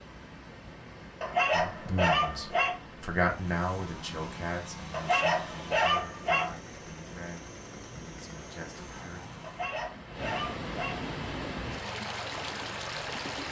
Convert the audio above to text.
Movies. Forgotten now were the chill cats emotion and the art of God being read in its majestic purity.